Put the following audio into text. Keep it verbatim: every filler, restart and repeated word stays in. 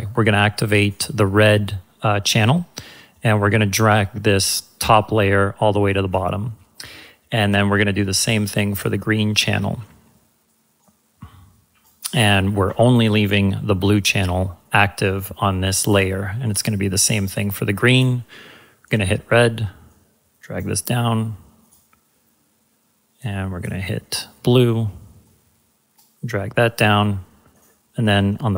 We're going to activate the red uh, channel, and we're going to drag this top layer all the way to the bottom. And then we're going to do the same thing for the green channel. And we're only leaving the blue channel active on this layer. And it's going to be the same thing for the green. We're going to hit red, drag this down, and we're going to hit blue, drag that down, and then on the